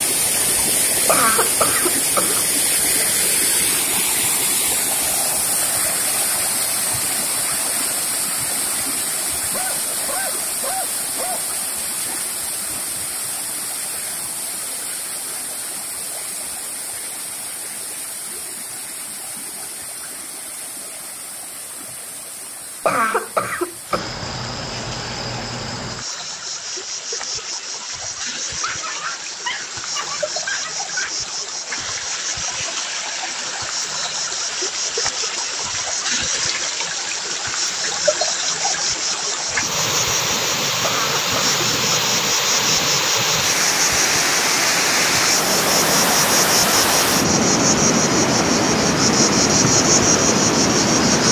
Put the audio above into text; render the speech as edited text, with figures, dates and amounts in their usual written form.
(no speech)